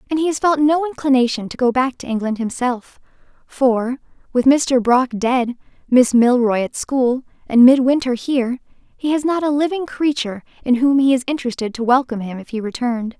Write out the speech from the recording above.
and he has felt no inclination to go back to England himself, for, with Mr. Brock dead, Miss Milroy at school, and Midwinter here, he has not a living creature in whom he is interested to welcome him if he returned.